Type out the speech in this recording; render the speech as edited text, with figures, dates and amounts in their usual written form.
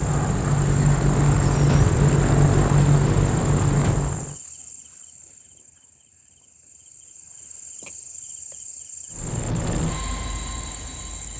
(no speech)